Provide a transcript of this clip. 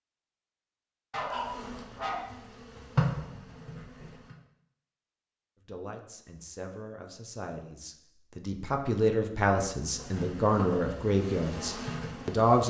Delights and severer of societies, the depopulator of palaces and the garnerer of graveyards, the dogs